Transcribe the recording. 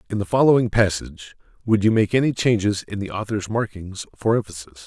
In the following passage, would you make any changes in the author's markings for emphasis?